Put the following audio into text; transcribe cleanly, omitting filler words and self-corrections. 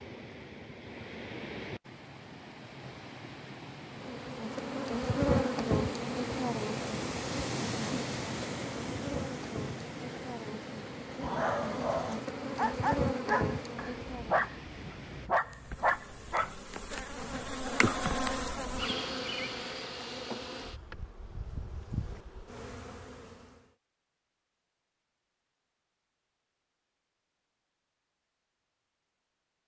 (no speech)